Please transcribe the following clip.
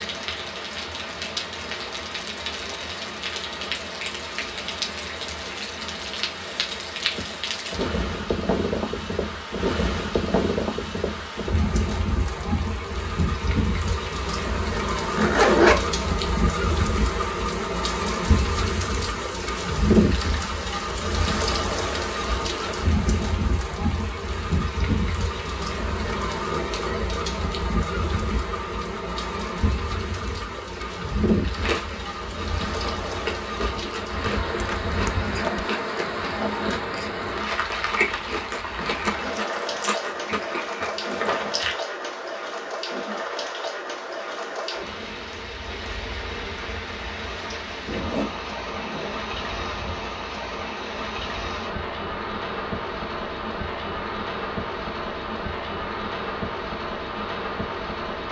(no speech)